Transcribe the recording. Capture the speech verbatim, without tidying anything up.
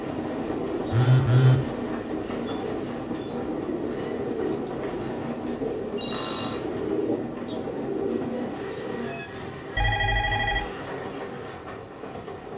(no speech)